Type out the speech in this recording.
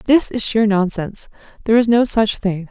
This is sheer nonsense. There is no such thing.